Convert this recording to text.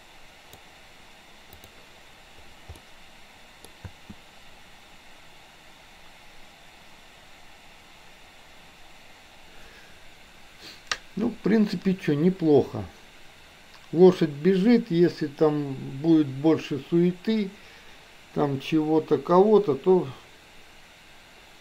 Ну, в принципе, что, неплохо. Лошадь бежит, если там будет больше суеты, там чего-то, кого-то, то